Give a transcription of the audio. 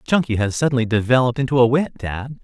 Chunky has suddenly developed into a wit, Dad.